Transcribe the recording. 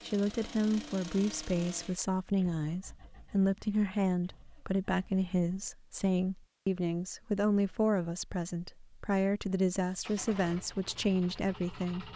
She looked at him for a brief space with softening eyes, and lifting her hand, put it back in his, saying, "Evenings, with only 4 of us present, prior to the disastrous events which changed everything.